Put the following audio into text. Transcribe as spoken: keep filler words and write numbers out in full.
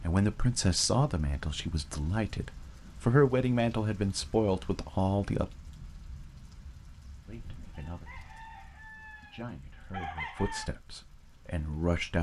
And when the princess saw the mantle, she was delighted, for her wedding mantle had been spoilt with all the other. Wait to make another. The giant heard her footsteps and rushed out.